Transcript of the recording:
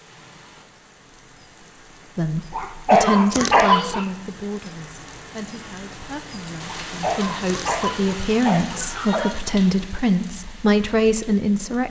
Then, attended by some of the boarders, and he carried perfume round with him, in hopes that the appearance of the pretended prince might raise an insurrection